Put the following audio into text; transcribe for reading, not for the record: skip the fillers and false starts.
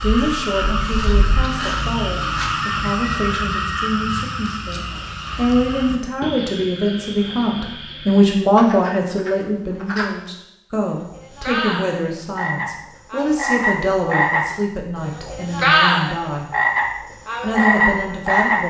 In this short and feeble accounts that follow, the conversation is extremely circumspect and related entirely to the events of the hunt in which Magua had so lately been engaged. Go, take your weather as silence. Let us see if a Delaware can sleep at night and in the morning die. None had been indefatigable